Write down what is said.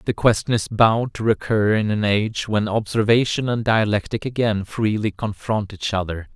The question is bound to recur in an age when observation and dialectic again freely confront each other.